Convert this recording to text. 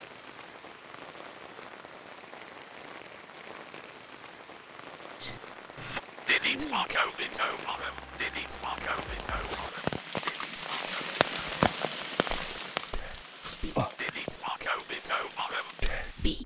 B